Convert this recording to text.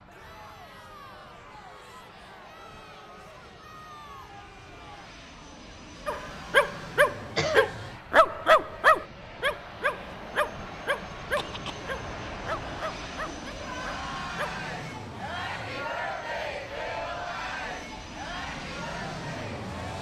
(no speech)